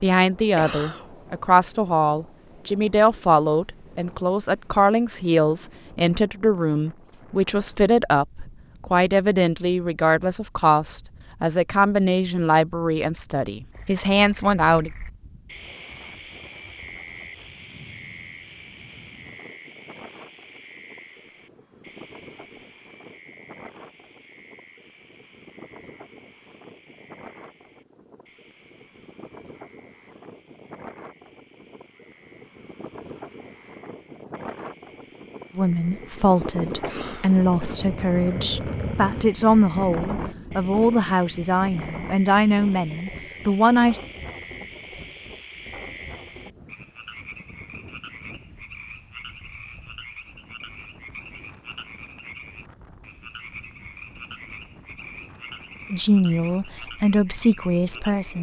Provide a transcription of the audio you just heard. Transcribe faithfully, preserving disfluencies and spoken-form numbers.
behind the other. Across the hall, Jimmie Dale followed, and close at Carling's heels entered the room, which was fitted up, quite evidently regardless of cost, as a combination library and study. His hands went out. Woman faltered and lost her courage. But it's on the whole, of all the houses I know, and I know many, the one I... genial and obsequious person.